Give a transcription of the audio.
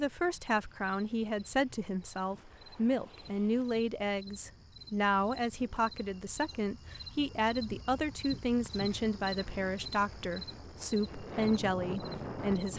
The first half-crown he had said to himself, "Milk and new-laid eggs." Now, as he pocketed the second, he added the other two things mentioned by the parish doctor, soup and jelly, and his